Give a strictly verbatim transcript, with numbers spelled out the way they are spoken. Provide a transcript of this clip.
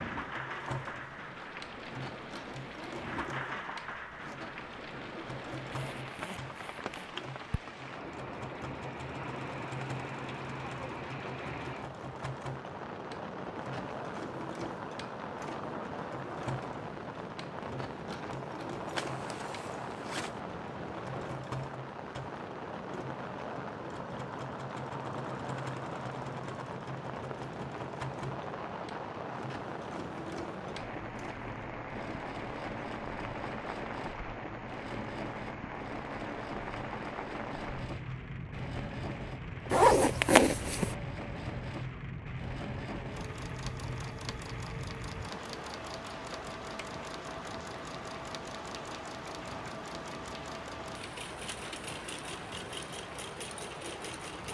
(no speech)